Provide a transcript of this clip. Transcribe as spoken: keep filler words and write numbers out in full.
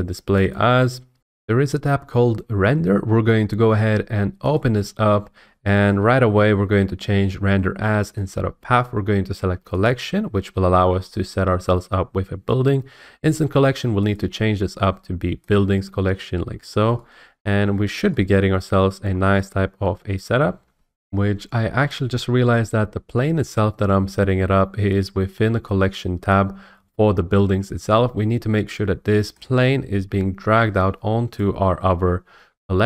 display as. There is a tab called render. We're going to go ahead and open this up, and right away we're going to change render as instead of path. We're going to select collection, which will allow us to set ourselves up with a building. Instant collection, we'll need to change this up to be buildings collection like so. And we should be getting ourselves a nice type of a setup, which I actually just realized that the plane itself that I'm setting it up is within the collection tab. For the buildings itself, we need to make sure that this plane is being dragged out onto our other